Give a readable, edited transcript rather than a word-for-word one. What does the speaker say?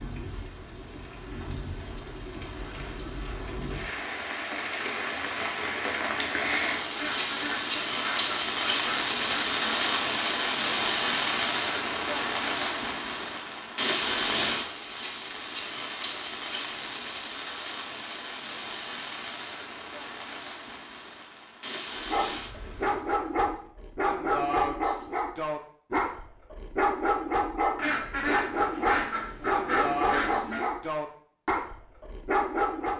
Dogs don't